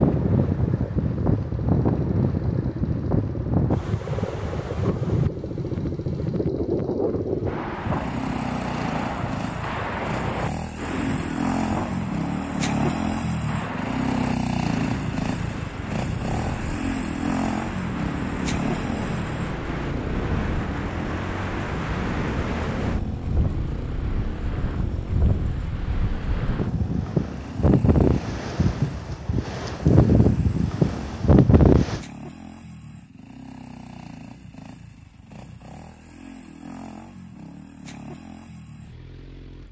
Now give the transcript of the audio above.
(no speech)